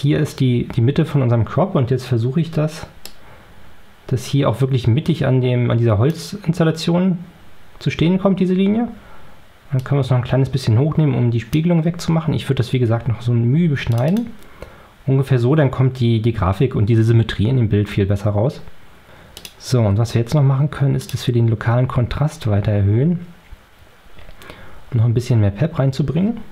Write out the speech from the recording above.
hier ist die Mitte von unserem Crop und jetzt versuche ich das hier auch wirklich mittig an dieser Holzinstallation zu stehen kommt, diese Linie. Dann können wir es noch ein kleines bisschen hochnehmen, um die Spiegelung wegzumachen. Ich würde das, wie gesagt, noch so Mühe beschneiden. Ungefähr so, dann kommt die Grafik und diese Symmetrie in dem Bild viel besser raus. So, und was wir jetzt noch machen können, ist, dass wir den lokalen Kontrast weiter erhöhen und noch ein bisschen mehr Pep reinzubringen.